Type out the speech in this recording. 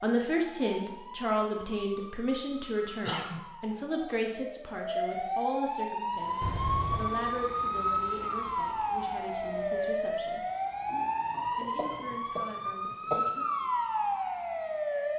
On the first hint, Charles obtained permission to return, and Philip graced his departure with all the circumstances of elaborate civility and respect which had attended his reception. An inference, however, which must be